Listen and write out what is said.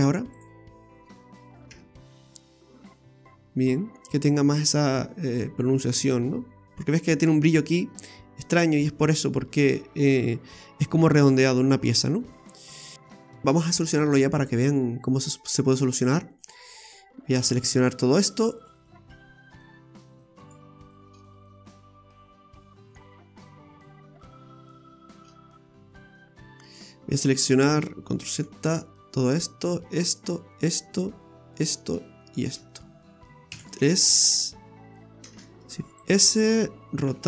ahora. Bien, que tenga más esa pronunciación, ¿no? Porque ves que tiene un brillo aquí extraño y es por eso, porque es como redondeado en una pieza, ¿no? Vamos a solucionarlo ya para que vean cómo se puede solucionar. Voy a seleccionar todo esto. Voy a seleccionar Control Z, todo esto, esto y esto. 3. Shift S, rotar.